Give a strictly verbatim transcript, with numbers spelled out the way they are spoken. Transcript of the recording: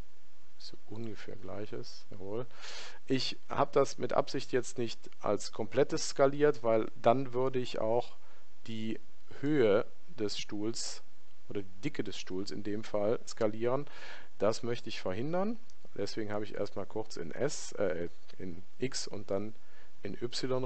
so ungefähr gleich ist. Jawohl. Ich habe das mit Absicht jetzt nicht als komplettes skaliert, weil dann würde ich auch die Höhe des Stuhls oder die Dicke des Stuhls in dem Fall skalieren. Das möchte ich verhindern. Deswegen habe ich erstmal kurz in S, äh, in X und dann in Y